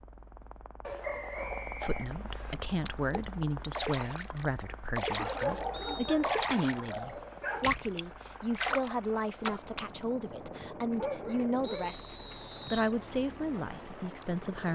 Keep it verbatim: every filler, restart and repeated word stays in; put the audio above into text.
Footnote: a cant word meaning to swear, or rather to perjure yourself, against any lady. Luckily, you still had life enough to catch hold of it, and you know the rest. That I would save my life at the expense of hiring